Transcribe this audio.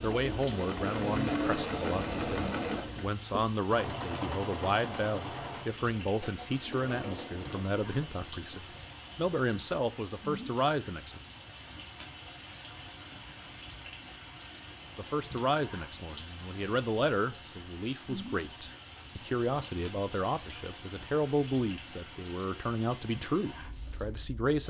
Their way homeward ran along the crest of a lofty hill, whence on the right they beheld a wide valley, differing both in feature and atmosphere from that of the Hintock precincts. Milbury himself was the first to rise the next morning, and when he had read the letter, his relief was great. The curiosity about their authorship was a terrible belief that they were turning out to be true. He tried to see Grace